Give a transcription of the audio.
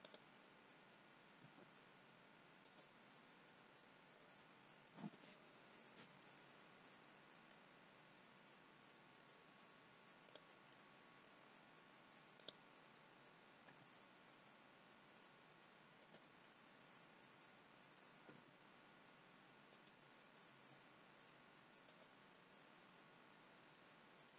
(no speech)